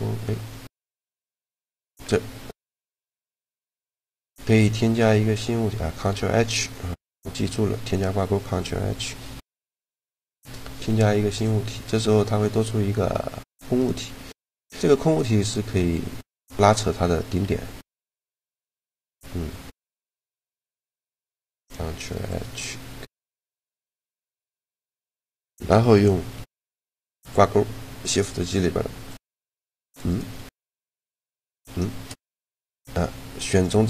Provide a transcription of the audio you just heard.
这可以添加一个新物体啊 ，Ctrl H 啊，我记住了，添加挂钩 Ctrl H， 添加一个新物体，这时候它会多出一个空物体，这个空物体是可以拉扯它的顶点，Ctrl H， 然后用挂钩 Shift 机里边选中